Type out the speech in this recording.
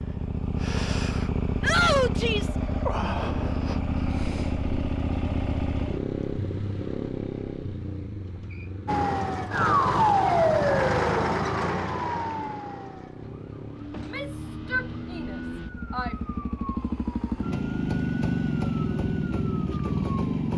Oh, jeez!